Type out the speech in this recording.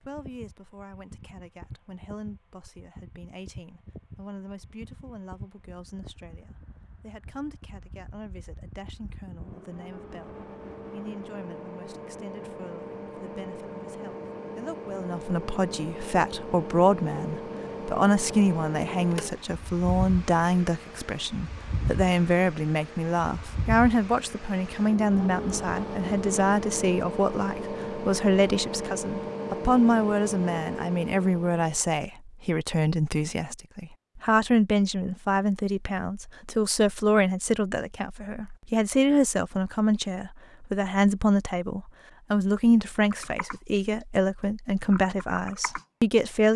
12 years before I went to Kattegat, when Helen Bossier had been 18 and one of the most beautiful and lovable girls in Australia, there had come to Kattegat on a visit a dashing colonel of the name of Bell, in the enjoyment of a most extended furlough for the benefit of his health. They look well enough on a podgy, fat or broad man, but on a skinny one they hang with such a forlorn, dying duck expression that they invariably make me laugh. Gowran had watched the pony coming down the mountainside and had desired to see of what like was her ladyship's cousin. "Upon my word as a man, I mean every word I say," he returned enthusiastically. Harter and Benjamin, 35 pounds, till Sir Florian had settled that account for her. She had seated herself on a common chair, with her hands upon the table, and was looking into Frank's face with eager, eloquent, and combative eyes. "You get fairly